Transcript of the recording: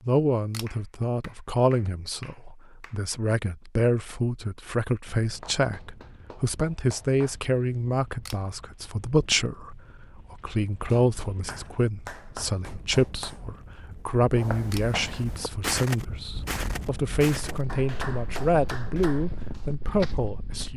though one would have thought of calling him so, this ragged, barefooted, freckled-faced Czech, who spent his days carrying market baskets for the butcher, or clean clothes for Mrs. Quinn, selling chips, or grubbing in the ash heaps for cinders. Of the face to contain too much red and blue, then purple is